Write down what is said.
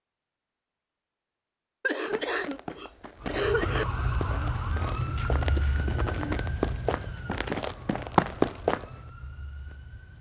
(no speech)